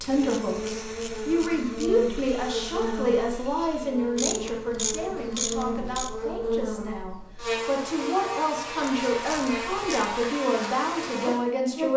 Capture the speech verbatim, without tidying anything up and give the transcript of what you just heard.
tenterhooks. You rebuked me as sharply as lies in your nature for daring to talk about pain just now. But to what else comes your own conduct if you are bound to go against your